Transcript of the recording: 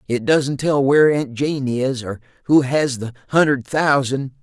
It doesn't tell where Aunt Jane is or who has the 100,000.